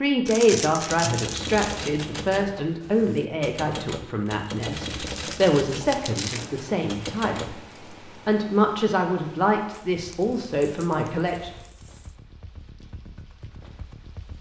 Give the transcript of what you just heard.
3 days after I had extracted the first and only egg I took from that nest, there was a second of the same type. And much as I would have liked this also for my collection,